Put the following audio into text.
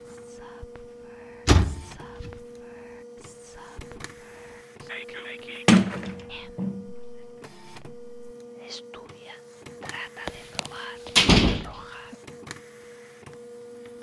Estudia, trata de probar roja.